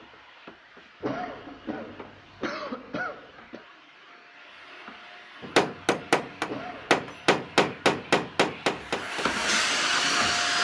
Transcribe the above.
(no speech)